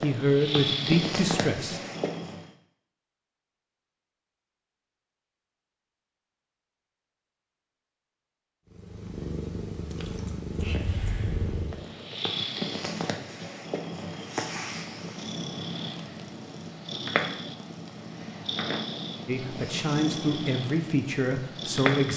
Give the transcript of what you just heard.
He heard with deep distress. That shines through every feature so